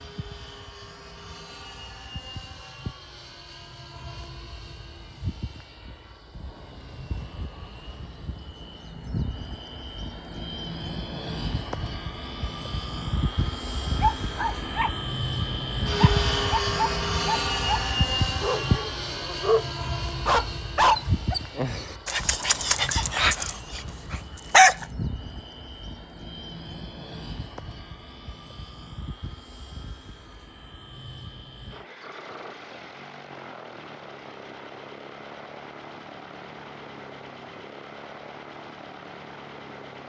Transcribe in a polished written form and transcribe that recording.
(no speech)